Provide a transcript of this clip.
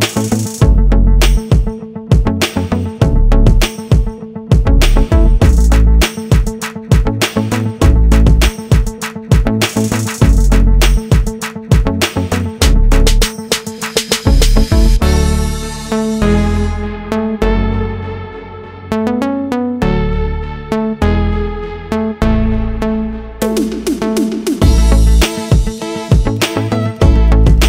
(no speech)